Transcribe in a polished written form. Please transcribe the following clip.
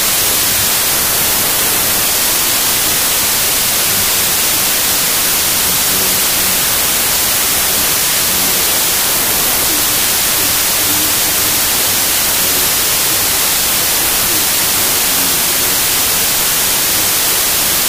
(no speech)